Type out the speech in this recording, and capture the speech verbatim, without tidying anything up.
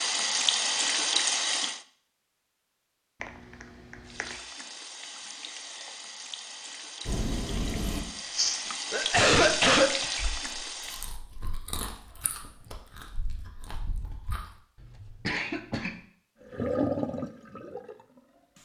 (no speech)